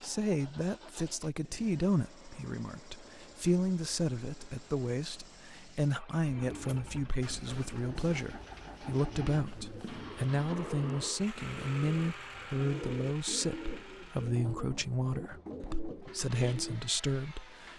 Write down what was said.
"Say, that fits like a T, don't it?" he remarked, feeling the set of it at the waist and eyeing it from a few paces with real pleasure. He looked about, and now the thing was sinking, and Minnie heard the low sip of the encroaching water. Said Hansen, disturbed.